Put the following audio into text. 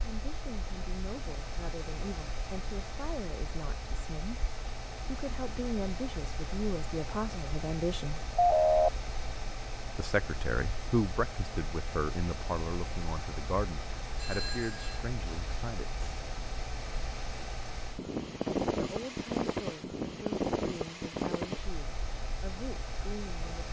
Ambition can be noble rather than evil, and to aspire is not to sin. Who could help being ambitious with you as the apostle of ambition? The secretary, who breakfasted with her in the parlor looking onto the garden, had appeared strangely excited. The old-time story of the dreams of Valley Shield, of roots gleaming in the